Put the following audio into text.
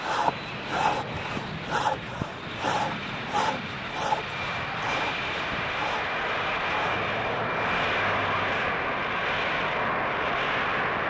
(no speech)